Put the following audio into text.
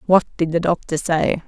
What did the doctor say?